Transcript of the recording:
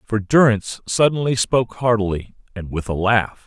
for Durrance suddenly spoke heartily and with a laugh.